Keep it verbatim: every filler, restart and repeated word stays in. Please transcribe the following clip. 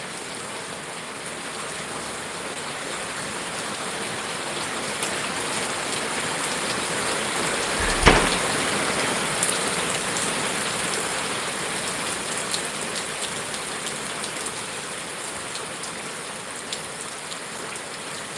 (no speech)